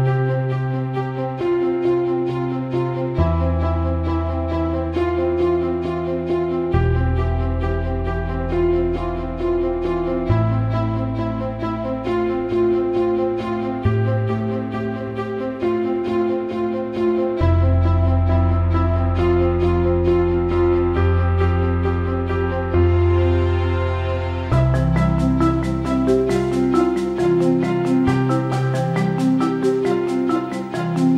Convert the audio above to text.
(no speech)